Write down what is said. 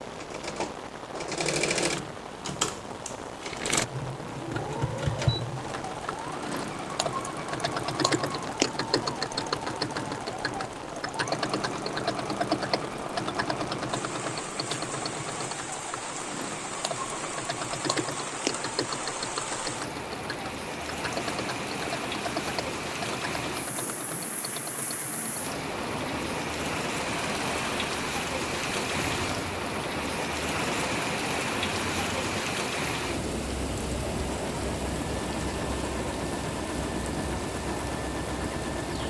(no speech)